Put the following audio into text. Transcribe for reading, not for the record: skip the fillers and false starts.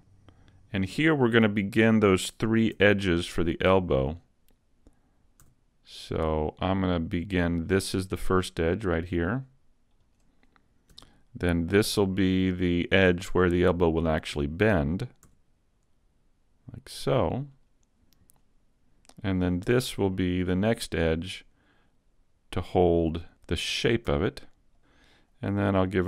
And here we're going to begin those 3 edges for the elbow. So I'm going to begin, this is the first edge right here. Then this will be the edge where the elbow will actually bend, like so. And then this will be the next edge to hold the shape of it. And then I'll give